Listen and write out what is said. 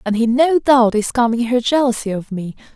and he no doubt is calming her jealousy of me,